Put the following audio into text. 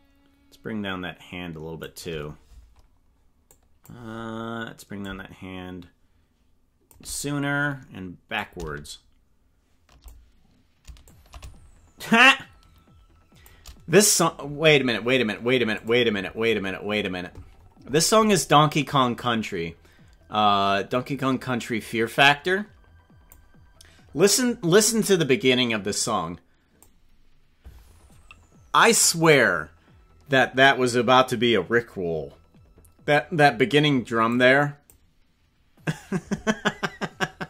Let's bring down that hand a little bit too. Let's bring down that hand sooner and backwards. Ha! This song... Wait a minute. This song is Donkey Kong Country. Donkey Kong Country Fear Factor. Listen to the beginning of the song. I swear that was about to be a Rickroll. That beginning drum there.